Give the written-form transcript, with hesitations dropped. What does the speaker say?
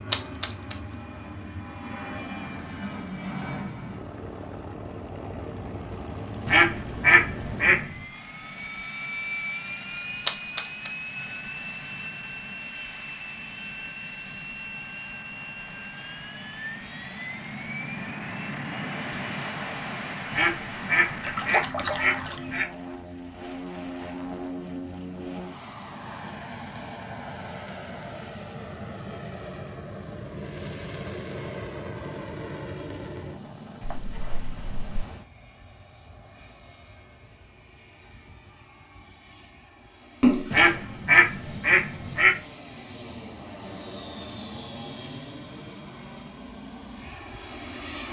(no speech)